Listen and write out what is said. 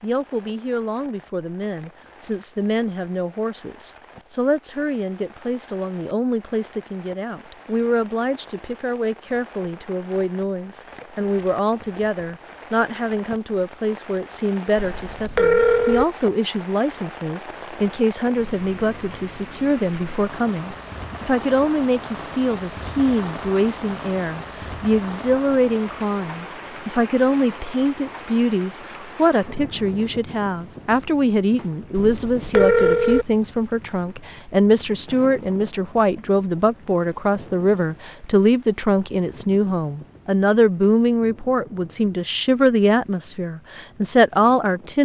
The elk will be here long before the men, since the men have no horses. So let's hurry and get placed along the only place they can get out." We were obliged to pick our way carefully to avoid noise, and we were all together, not having come to a place where it seemed better to separate. He also issues licenses in case hunters have neglected to secure them before coming. If I could only make you feel the keen, bracing air, the exhilarating climb, if I could only paint its beauties, what a picture you should have. After we had eaten, Elizabeth selected a few things from her trunk, and Mr. Stewart and Mr. White drove the buckboard across the river to leave the trunk in its new home. Another booming report would seem to shiver the atmosphere and set all our